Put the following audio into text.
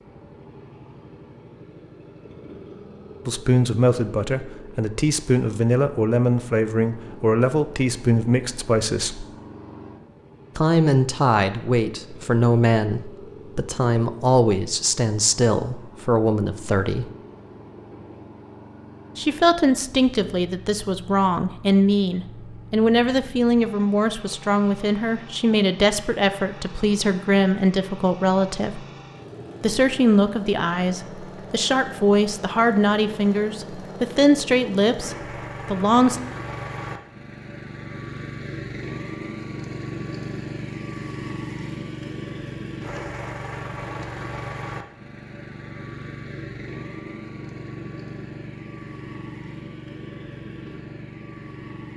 Spoons of melted butter and a teaspoon of vanilla or lemon flavoring or a level teaspoon of mixed spices. Time and tide wait for no man, but time always stands still for a woman of 30. She felt instinctively that this was wrong and mean, and whenever the feeling of remorse was strong within her, she made a desperate effort to please her grim and difficult relative. The searching look of the eyes, the sharp voice, the hard knotty fingers, the thin straight lips, the long...